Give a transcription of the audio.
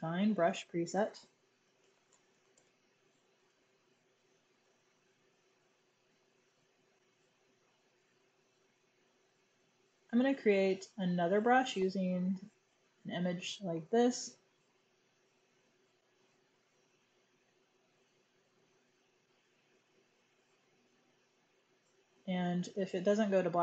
Fine brush preset. I'm going to create another brush using an image like this. And if it doesn't go to black,